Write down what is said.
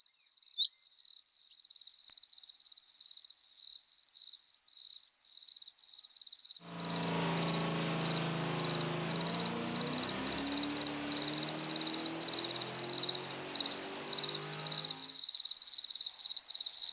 (no speech)